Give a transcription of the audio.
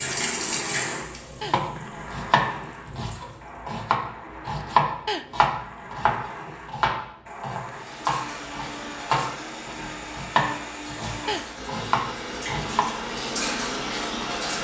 (no speech)